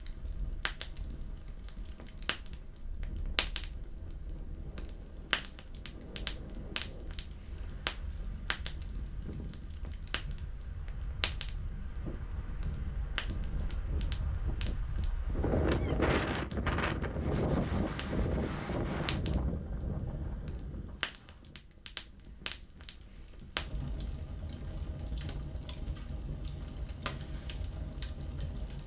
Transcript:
(no speech)